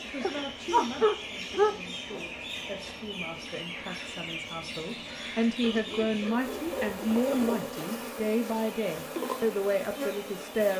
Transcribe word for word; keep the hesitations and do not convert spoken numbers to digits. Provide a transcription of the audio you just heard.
Because our tea, a schoolmaster in Pakistan's household, and he had grown mighty and more mighty day by day. All the way up the little stair